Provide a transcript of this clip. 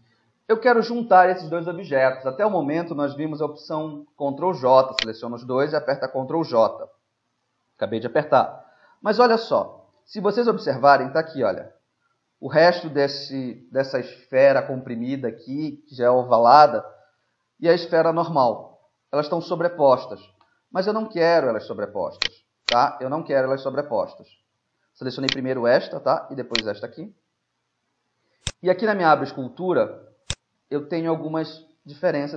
Eu quero juntar esses dois objetos. Até o momento, nós vimos a opção Ctrl J. Seleciona os dois e aperta Ctrl J. Acabei de apertar. Mas olha só. Se vocês observarem, está aqui, olha. O resto dessa esfera comprimida aqui, que já é ovalada, e a esfera normal. Elas estão sobrepostas. Mas eu não quero elas sobrepostas. Tá? Eu não quero elas sobrepostas. Selecionei primeiro esta, tá? E depois esta aqui. E aqui na minha aba escultura, eu tenho algumas diferenças